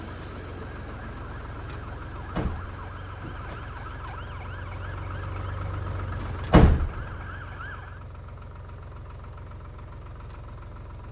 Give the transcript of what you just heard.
(no speech)